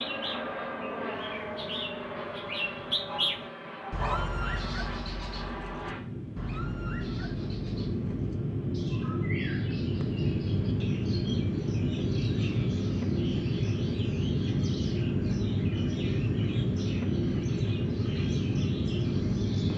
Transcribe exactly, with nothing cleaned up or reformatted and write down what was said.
(no speech)